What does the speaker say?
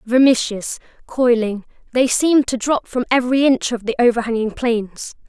vermiceous, coiling. They seemed to drop from every inch of the overhanging plains.